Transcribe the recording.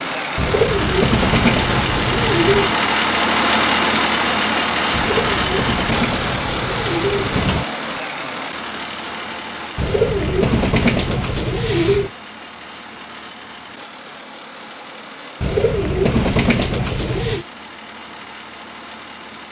(no speech)